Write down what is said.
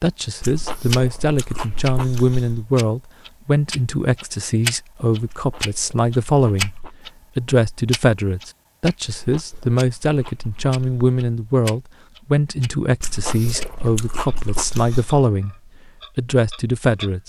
Duchesses, the most delicate and charming women in the world, went into ecstasies over couplets like the following, addressed to the Federates. Duchesses, the most delicate and charming women in the world, went into ecstasies over couplets like the following, addressed to the Federates.